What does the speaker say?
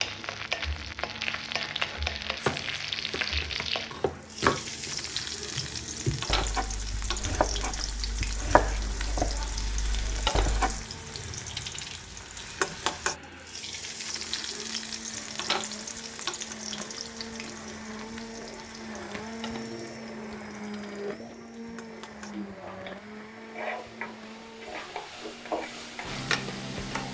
(no speech)